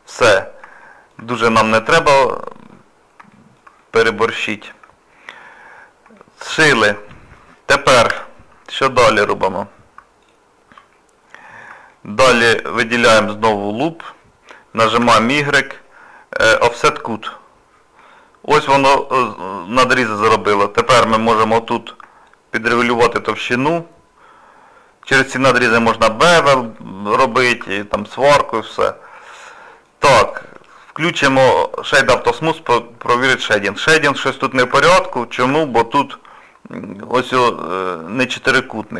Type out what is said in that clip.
Все. Дуже нам не треба переборщити. Зшили. Тепер, що далі робимо? Далі виділяємо знову луп, нажимаємо Y, Offset Cut. Ось воно надрізи зробило. Тепер ми можемо тут підрегулювати товщину. Через ці надрізи можна бевел робити, там сварку і все. Так, включимо Shade Auto Smooth, провірити шейдінг. Шейдінг щось тут не в порядку. Чому? Бо тут ось не чотирикутник.